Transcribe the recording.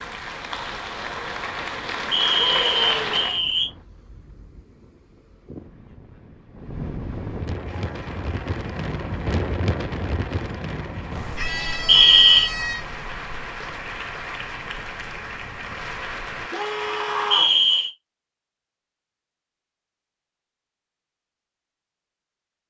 (no speech)